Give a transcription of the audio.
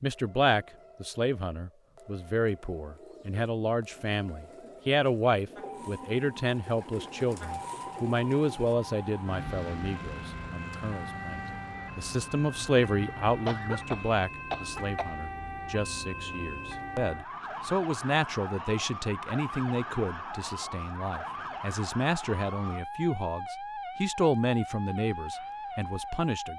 Mr. Black, the slave hunter, was very poor and had a large family. He had a wife with 8 or 10 helpless children, whom I knew as well as I did my fellow Negroes on the Colonel's planting. The system of slavery outlived Mr. Black, the slave hunter, just 6 years. So it was natural that they should take anything they could to sustain life. As his master had only a few hogs, he stole many from the neighbors and was punished a